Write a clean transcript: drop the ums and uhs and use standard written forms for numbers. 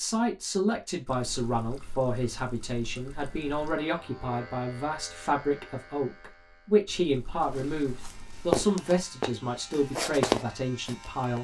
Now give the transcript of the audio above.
site selected by Sir Ranulf for his habitation had been already occupied by a vast fabric of oak, which he in part removed, though some vestiges might still be traced of that ancient pile.